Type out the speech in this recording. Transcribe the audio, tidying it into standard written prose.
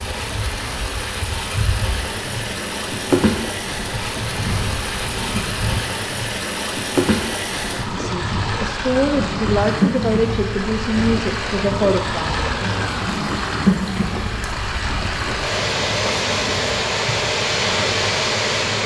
Storage is lightly devoted to producing music for the photograph.